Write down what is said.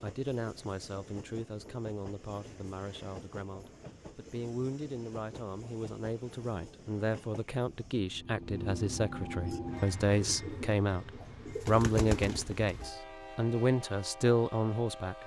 I did announce myself in truth as coming on the part of the Maréchal de Gramont, but being wounded in the right arm he was unable to write, and therefore the Count de Guiche acted as his secretary. Those days came out, rumbling against the gates, and De Winter, still on horseback,